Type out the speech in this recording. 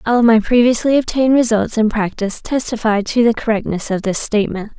All of my previously obtained results in practice testify to the correctness of this statement.